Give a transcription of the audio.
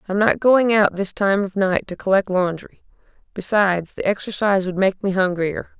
I'm not going out this time of night to collect laundry. Besides, the exercise would make me hungrier.